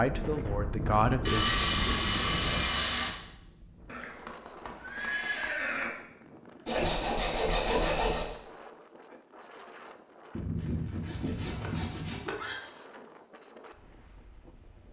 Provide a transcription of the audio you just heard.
Cry to the Lord, the God of Israel.